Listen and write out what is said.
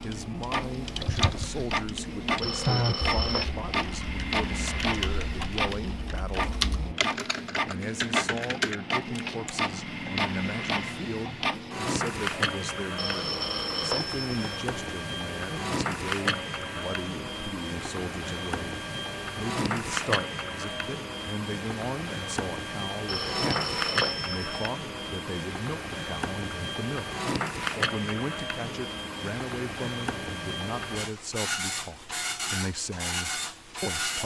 his mind pictured the soldiers who would place their defiant bodies before the spear of the yelling battle queen. And as he saw their dripping corpses on an imagined field, he said that it was their murder. Something in the gesture of the man as he waved bloody and bleeding soldiers away made the youth start as if they, when they went on and saw a cow with a calf, and they thought that they would milk the cow and drink the milk. But when they went to catch it, ran away from them and would not let itself be caught. And they sang,